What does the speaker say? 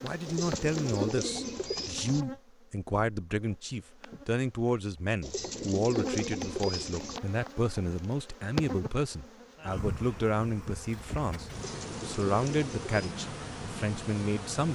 Why did you not tell me all this? You, inquired the brigand chief, turning towards his men, who all retreated before his look. And that person is a most amiable person. Albert looked around and perceived France. Surrounded the carriage. The Frenchman made some